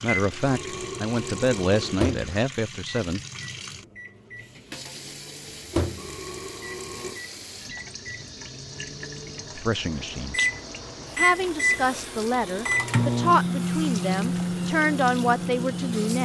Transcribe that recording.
Matter of fact, I went to bed last night at 7:30. Threshing machine. Having discussed the letter, the talk between them turned on what they were to do next.